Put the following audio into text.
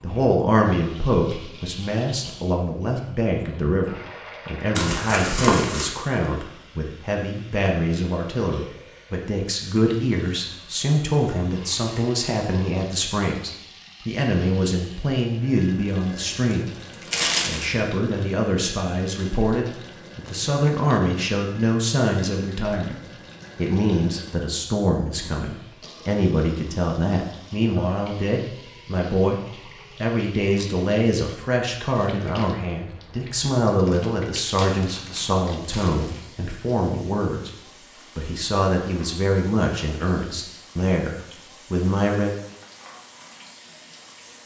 The whole army of Pope was massed along the left bank of the river, and every high point was crowned with heavy batteries of artillery. But Dick's good ears soon told him that something was happening at the springs. The enemy was in plain view beyond the stream, and Shepard and the other spies reported that the Southern army showed no signs of retiring. "It means that a storm is coming. Anybody could tell that. Meanwhile, Dick, my boy, every day's delay is a fresh card in our hand." Dick smiled a little at the sergeant's solemn tone and formal words, but he saw that he was very much in earnest. "There, with my red